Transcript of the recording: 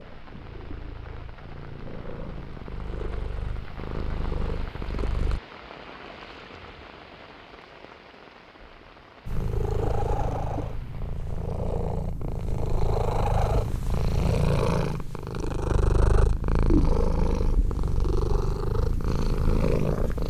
(no speech)